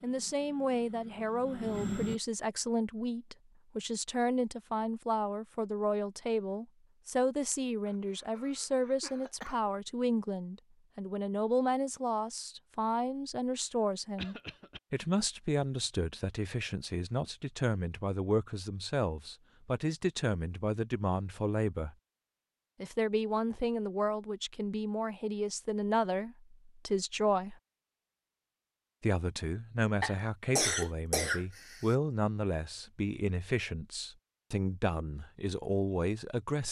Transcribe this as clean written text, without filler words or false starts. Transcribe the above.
in the same way that Harrow Hill produces excellent wheat, which is turned into fine flour for the royal table, so the sea renders every service in its power to England, and when a nobleman is lost, finds and restores him. It must be understood that efficiency is not determined by the workers themselves, but is determined by the demand for labor. If there be one thing in the world which can be more hideous than another, 'tis joy. The other two, no matter how capable they may be, will nonetheless be inefficients. Nothing done is always aggressive.